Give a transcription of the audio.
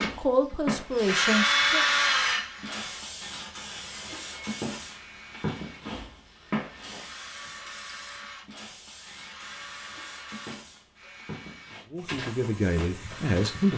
cold perspirations. Water to give a Gailey has